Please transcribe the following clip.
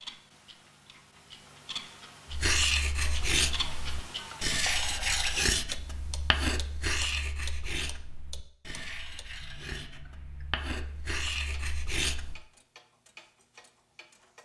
(no speech)